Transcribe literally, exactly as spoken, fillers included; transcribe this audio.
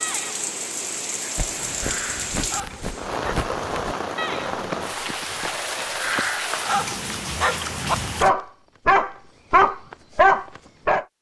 (no speech)